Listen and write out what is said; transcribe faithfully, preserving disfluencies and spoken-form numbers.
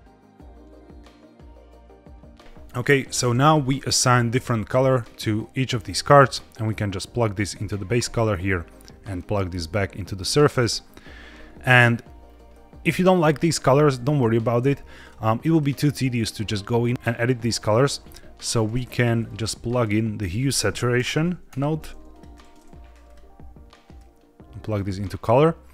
Okay, so now we assign different color to each of these cards, and we can just plug this into the base color here and plug this back into the surface. And if you don't like these colors, don't worry about it. Um, it will be too tedious to just go in and edit these colors. So we can just plug in the hue saturation node, plug this into color,